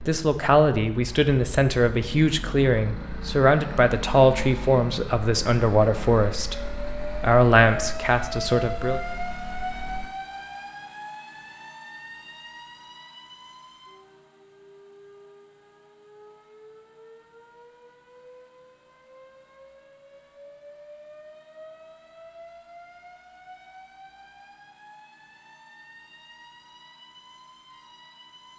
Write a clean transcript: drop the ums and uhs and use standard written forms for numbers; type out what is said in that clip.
this locality, we stood in the center of a huge clearing, surrounded by the tall tree forms of this underwater forest. Our lamps cast a sort of brilliant